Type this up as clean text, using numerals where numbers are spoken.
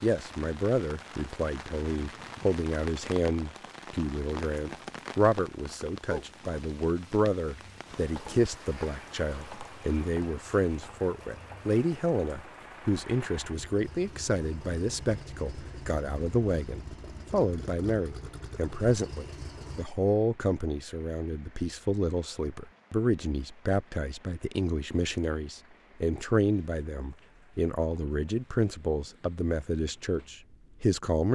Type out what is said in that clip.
"Yes, my brother," replied Colleen, holding out his hand to little Grant. Robert was so touched by the word brother that he kissed the black child, and they were friends forthwith. Lady Helena, whose interest was greatly excited by this spectacle, got out of the wagon, followed by Mary, and presently the whole company surrounded the peaceful little sleeper. Aborigines baptized by the English missionaries and trained by them in all the rigid principles of the Methodist Church. His calm